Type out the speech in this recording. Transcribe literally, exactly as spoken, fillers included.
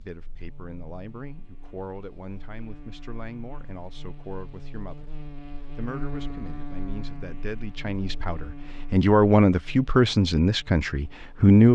bit of paper in the library. You quarreled at one time with Mister Langmore and also quarreled with your mother. The murder was committed by means of that deadly Chinese powder, and you are one of the few persons in this country who knew